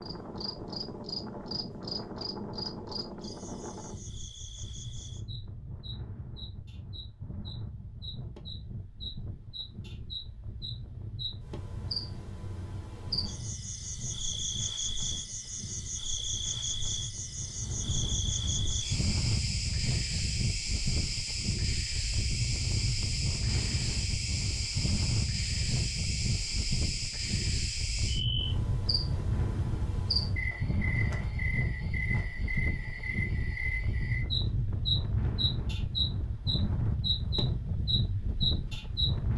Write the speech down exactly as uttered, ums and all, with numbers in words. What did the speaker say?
(no speech)